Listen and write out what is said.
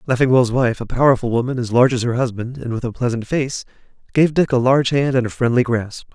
Leffingwell's wife, a powerful woman as large as her husband and with a pleasant face, gave Dick a large hand and a friendly grasp.